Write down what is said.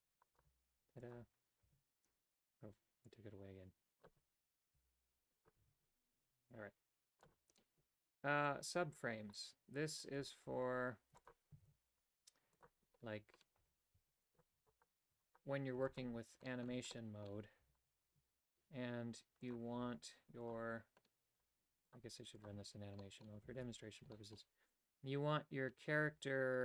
Ta-da. Oh, I took it away again. Alright. Subframes. This is for, like, when you're working with animation mode and you want your, I guess I should run this in animation mode for demonstration purposes. You want your character